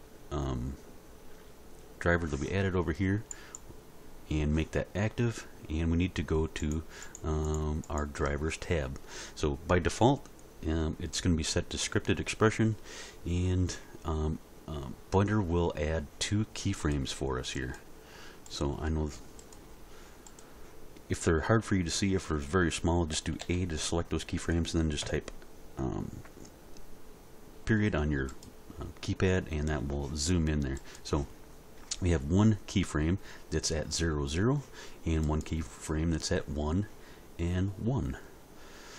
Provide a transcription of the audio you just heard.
driver that we added over here and make that active, and we need to go to our drivers tab. So by default it's going to be set to scripted expression, and Blender will add 2 keyframes for us here. So I know if they're hard for you to see, if they're very small, just do A to select those keyframes, and then just type period on your keypad, and that will zoom in there. So we have 1 keyframe that's at 0, 0, and 1 keyframe that's at 1 and 1.